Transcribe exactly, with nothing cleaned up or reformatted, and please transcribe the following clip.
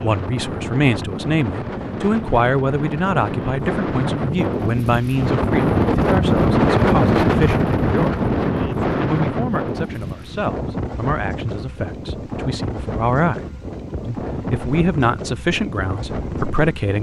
One resource remains to us, namely, to inquire whether we do not occupy different points of view when by means of freedom we think ourselves as causes sufficient inferiority, and when we form our conception of ourselves from our actions as effects, which we see before our eye. If we have not sufficient grounds for predicating